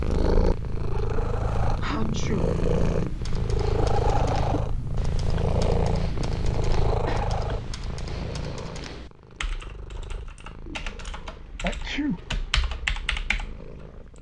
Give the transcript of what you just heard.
How true. That's true.